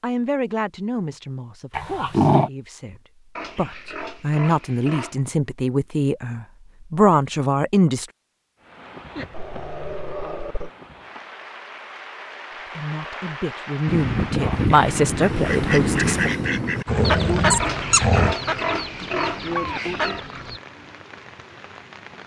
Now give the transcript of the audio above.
I am very glad to know, Mr. Moss, of course, you've said. But I am not in the least in sympathy with the, branch of our industry. Not a bit remunerative. My sister played hostess.